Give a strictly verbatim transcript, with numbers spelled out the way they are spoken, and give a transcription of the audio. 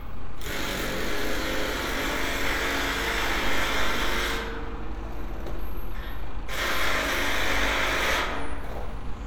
(no speech)